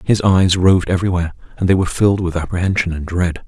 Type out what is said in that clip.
His eyes roved everywhere, and they were filled with apprehension and dread.